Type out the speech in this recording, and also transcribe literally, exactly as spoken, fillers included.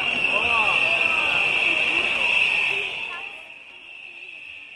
(no speech)